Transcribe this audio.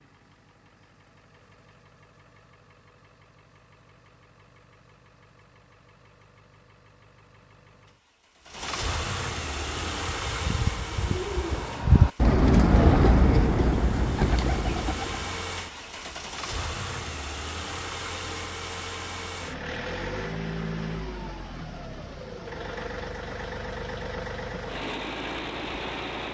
(no speech)